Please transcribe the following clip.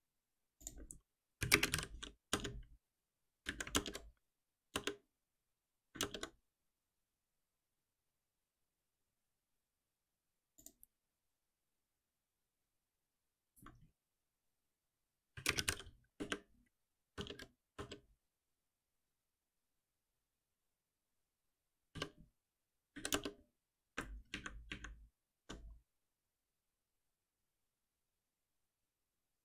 (no speech)